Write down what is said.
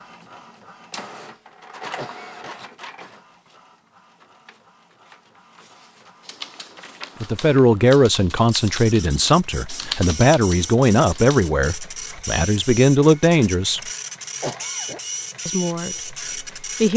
With the federal garrison concentrated in Sumter and the batteries going up everywhere, matters begin to look dangerous. Moored.